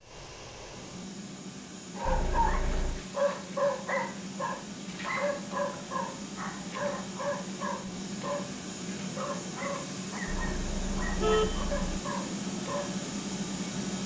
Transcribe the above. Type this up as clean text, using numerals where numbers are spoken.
(no speech)